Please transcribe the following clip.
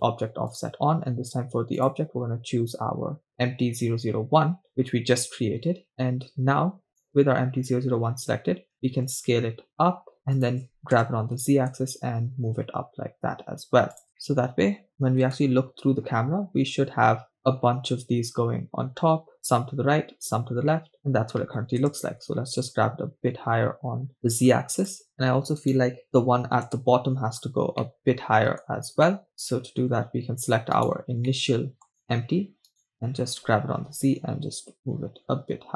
object offset on, and this time for the object we're going to choose our empty001, which we just created. And now with our empty001 selected, we can scale it up and then grab it on the z-axis and move it up like that as well. So that way, when we actually look through the camera, we should have a bunch of these going on top, some to the right, some to the left, and that's what it currently looks like. So let's just grab it a bit higher on the z-axis. And I also feel like the one at the bottom has to go a bit higher as well. So to do that, we can select our initial empty and just grab it on the z and just move it a bit higher.